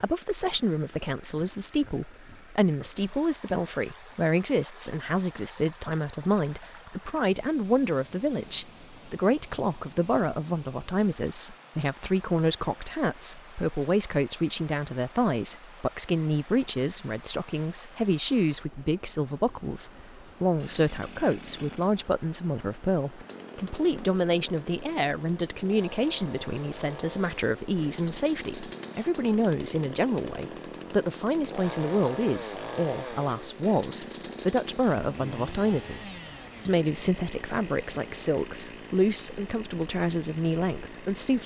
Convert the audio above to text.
Above the session room of the council is the steeple, and in the steeple is the belfry, where exists, and has existed time out of mind, the pride and wonder of the village, the great clock of the borough of Vondervoort. They have three-cornered cocked hats, purple waistcoats reaching down to their thighs, buckskin knee breeches, red stockings, heavy shoes with big silver buckles, long surtout coats with large buttons and mother of pearl. Complete domination of the air rendered communication between these centres a matter of ease and safety. Everybody knows, in a general way, that the finest place in the world is, or alas was, the Dutch borough of Vondervoort. It's made of synthetic fabrics like silks, loose and comfortable trousers of knee length, and sleeveless